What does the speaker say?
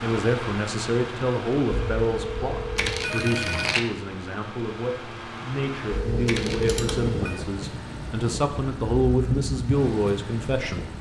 It was therefore necessary to tell the whole of Ferrell's plot. Producing the school is an example of what nature can do in the way of resemblances, and to supplement the whole with Mrs. Gilroy's confession,